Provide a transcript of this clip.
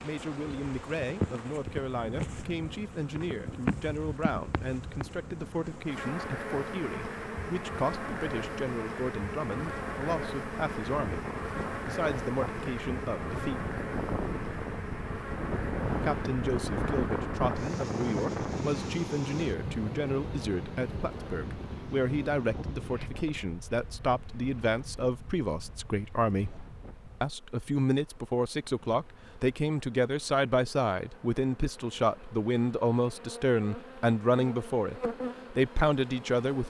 Major William McRae of North Carolina became chief engineer to General Brown and constructed the fortifications at Fort Erie, which cost the British General Gordon Drummond a loss of half his army, besides the mortification of defeat. Captain Joseph Gilbert Trotton of New York was chief engineer to General Izard at Plattsburgh, where he directed the fortifications that stopped the advance of Prevost's great army. A few minutes before 6 o'clock, they came together side by side, within pistol shot, the wind almost astern, and running before it. They pounded each other with